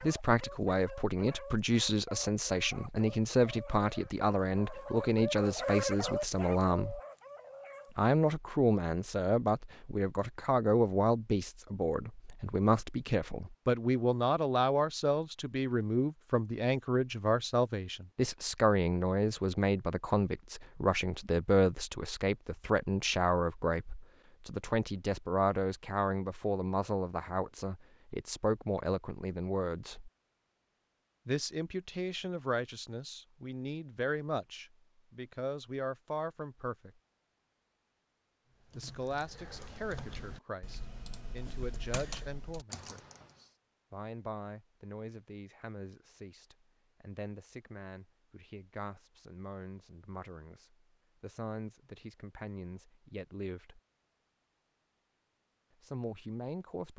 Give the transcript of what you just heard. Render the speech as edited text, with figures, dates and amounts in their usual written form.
This practical way of putting it produces a sensation, and the Conservative Party at the other end look in each other's faces with some alarm. I am not a cruel man, sir, but we have got a cargo of wild beasts aboard, and we must be careful. But we will not allow ourselves to be removed from the anchorage of our salvation. This scurrying noise was made by the convicts rushing to their berths to escape the threatened shower of grape. To the 20 desperadoes cowering before the muzzle of the howitzer, it spoke more eloquently than words. This imputation of righteousness we need very much, because we are far from perfect. The scholastics caricature Christ into a judge and tormentor. By and by, the noise of these hammers ceased, and then the sick man could hear gasps and moans and mutterings, the signs that his companions yet lived. Some more humane course